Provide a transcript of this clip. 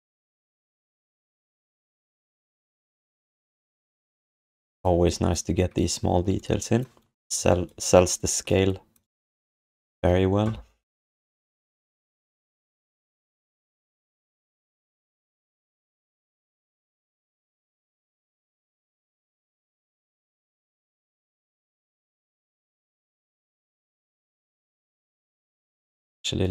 Always nice to get these small details in. Sells the scale very well. Actually